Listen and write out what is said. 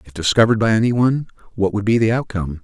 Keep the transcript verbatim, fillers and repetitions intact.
If discovered by anyone, what would be the outcome?